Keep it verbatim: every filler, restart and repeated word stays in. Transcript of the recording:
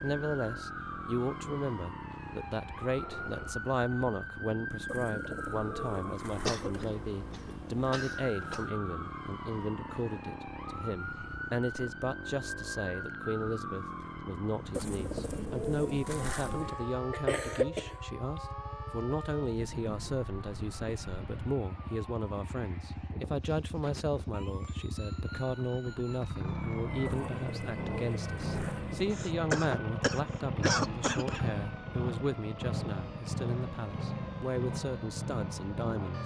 Nevertheless, you ought to remember that that great, that sublime monarch, when proscribed at one time, as my husband may be, demanded aid from England, and England accorded it to him. And it is but just to say that Queen Elizabeth was not his niece. And no evil has happened to the young Count de Guiche? She asked. For not only is he our servant, as you say, sir, but more, he is one of our friends. If I judge for myself, my lord, she said, the cardinal will do nothing, and will even perhaps act against us. See if the young man with the black doublet and the short hair, who was with me just now, is still in the palace, away with certain studs and diamonds.